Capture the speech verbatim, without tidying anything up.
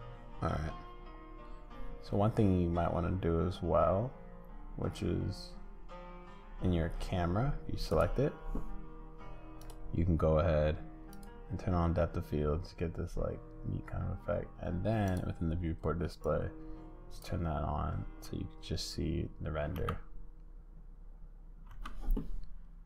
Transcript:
Alright. So one thing you might want to do as well, which is in your camera, if you select it, you can go ahead and turn on depth of field to get this like neat kind of effect. And then within the viewport display, just turn that on so you can just see the render.